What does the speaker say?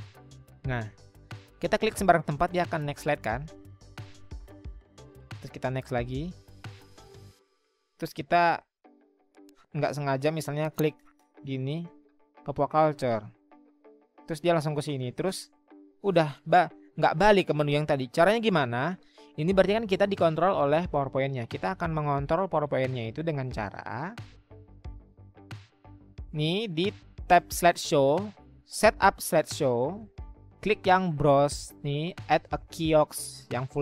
Nah, kita klik sembarang tempat dia akan next slide kan. Terus kita next lagi. Terus kita nggak sengaja misalnya klik gini Papua Culture. Terus dia langsung ke sini. Terus udah nggak balik ke menu yang tadi. Caranya gimana? Ini berarti kan kita dikontrol oleh PowerPoint-nya. Kita akan mengontrol PowerPoint-nya itu dengan cara nih di tab slideshow, setup slideshow, klik yang browse nih, add a kiosk yang full